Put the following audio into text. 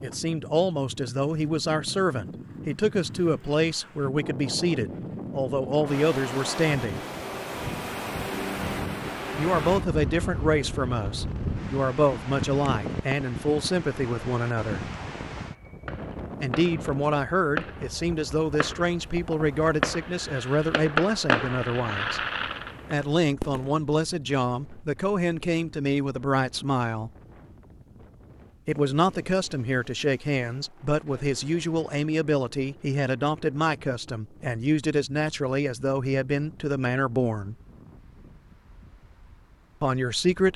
It seemed almost as though he was our servant. He took us to a place where we could be seated, although all the others were standing. You are both of a different race from us. You are both much alike and in full sympathy with one another. Indeed, from what I heard, it seemed as though this strange people regarded sickness as rather a blessing than otherwise. At length, on one blessed jom, the Kohen came to me with a bright smile. It was not the custom here to shake hands, but with his usual amiability he had adopted my custom, and used it as naturally as though he had been to the manner born. "On your secret